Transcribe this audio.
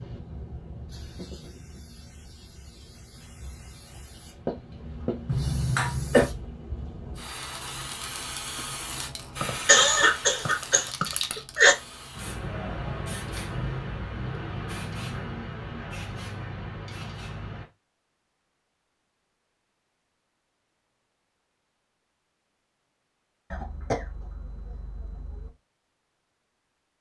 (no speech)